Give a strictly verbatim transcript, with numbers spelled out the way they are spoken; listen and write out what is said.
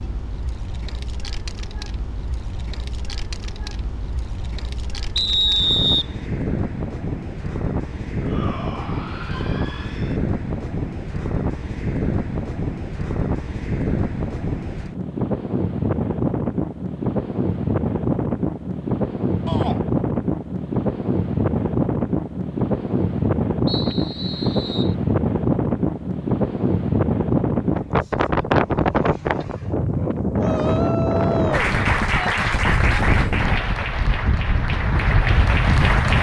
(no speech)